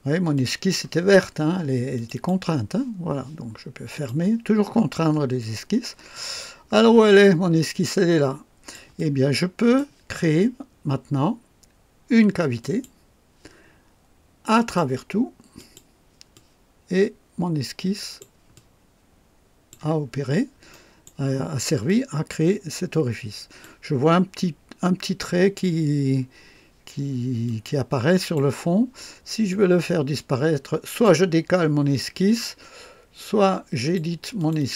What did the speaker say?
Vous voyez, mon esquisse était verte, hein, elle était contrainte. Hein, voilà, donc je peux fermer, toujours contraindre les esquisses. Alors où elle est, mon esquisse, elle est là. Eh bien, je peux créer maintenant une cavité à travers tout. Et mon esquisse a opéré, a servi à créer cet orifice. Je vois un petit trait qui apparaît sur le fond. Si je veux le faire disparaître, soit je décale mon esquisse, soit j'édite mon esquisse.